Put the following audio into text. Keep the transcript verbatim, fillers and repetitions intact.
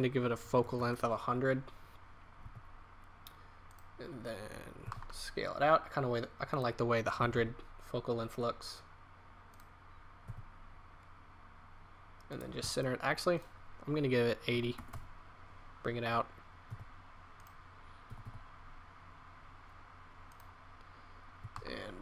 to give it a focal length of one hundred, and then scale it out. I kind of way I kind of like the way the one hundred focal length looks, and then just center it. Actually, I'm gonna give it eighty. Bring it out. And